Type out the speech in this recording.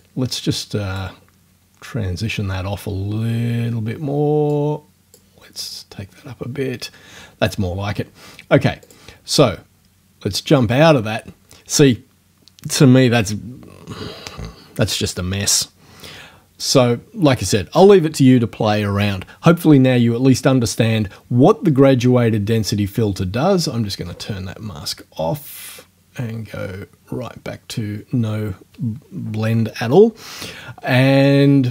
Let's just transition that off a little bit more. Let's take that up a bit. That's more like it. Okay, so let's jump out of that. See, to me, that's just a mess. So, like I said, I'll leave it to you to play around. Hopefully now you at least understand what the graduated density filter does. I'm just going to turn that mask off and go right back to no blend at all. And